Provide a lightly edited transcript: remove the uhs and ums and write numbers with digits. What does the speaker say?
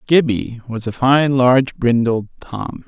Gibby was a fine, large, brindled Tom.